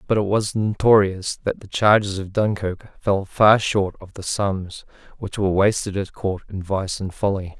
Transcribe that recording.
but it was notorious that the charges of Dunkirk fell far short of the sums which were wasted at court in vice and folly.